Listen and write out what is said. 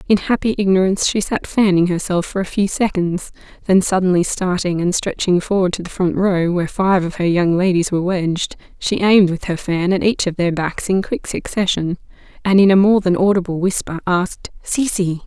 In happy ignorance she sat fanning herself for a few seconds, then suddenly starting and stretching forward to the front row where 5 of her young ladies were wedged, she aimed with her fan at each of their backs in quick succession, and in a more than audible whisper asked, "Cece?"